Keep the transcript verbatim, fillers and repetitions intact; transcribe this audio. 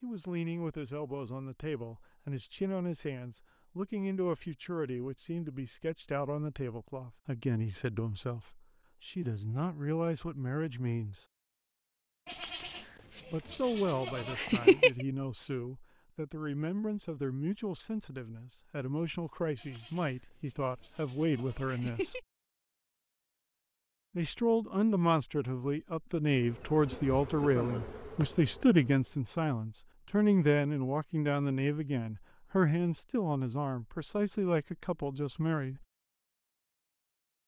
He was leaning with his elbows on the table, and his chin on his hands, looking into a futurity which seemed to be sketched out on the tablecloth. Again he said to himself, "She does not realize what marriage means." But so well by this time did he know Sue, that the remembrance of their mutual sensitiveness at emotional crises might, he thought, have weighed with her in this. They strolled undemonstratively up the nave towards the altar railing, which they stood against in silence, turning then and walking down the nave again, her hand still on his arm, precisely like a couple just married.